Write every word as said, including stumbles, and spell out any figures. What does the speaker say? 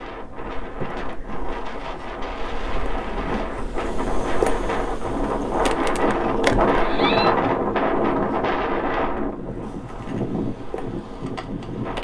(no speech)